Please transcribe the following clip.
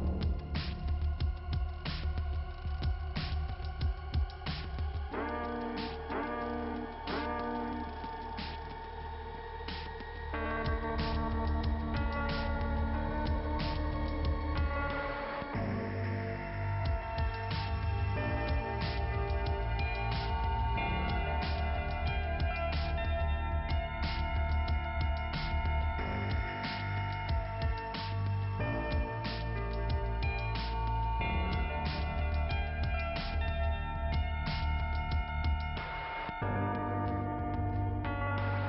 (no speech)